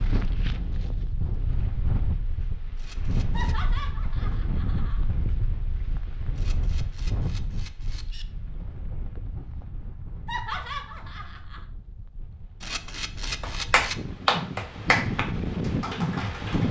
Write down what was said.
(no speech)